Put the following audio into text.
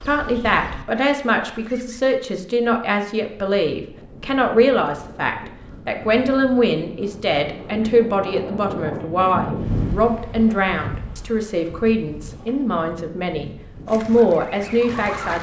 Partly that, but as much because the searchers do not as yet cannot realise the fact that Gwendolyn Wynne is dead and her body at the bottom of the Wye, robbed and drowned, to receive credence, in the minds of many, of more as new facts are